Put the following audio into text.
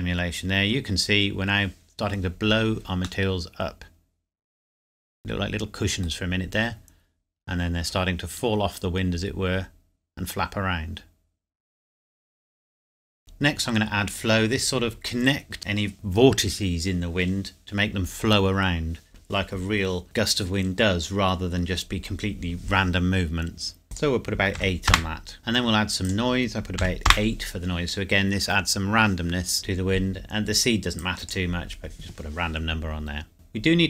simulation there, you can see we're now starting to blow our materials up. They look like little cushions for a minute there, and then they're starting to fall off the wind, as it were, and flap around. Next, I'm going to add flow. This sort of connect any vortices in the wind to make them flow around like a real gust of wind does, rather than just be completely random movements. So we'll put about 8 on that. And then we'll add some noise. I put about 8 for the noise. So again, this adds some randomness to the wind, and the seed doesn't matter too much, but just put a random number on there. We do need